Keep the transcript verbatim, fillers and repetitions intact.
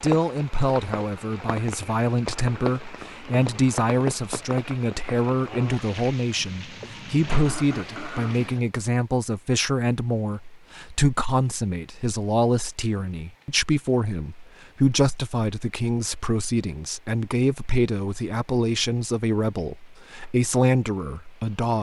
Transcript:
Still impelled, however, by his violent temper, and desirous of striking a terror into the whole nation, he proceeded, by making examples of Fisher and Moore, to consummate his lawless tyranny. Each before him, who justified the king's proceedings, and gave Peyto the appellations of a rebel, a slanderer, a dog,